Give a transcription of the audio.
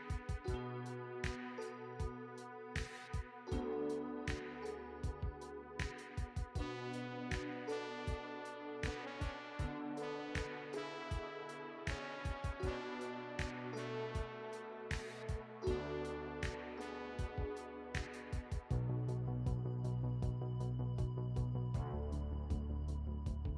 (no speech)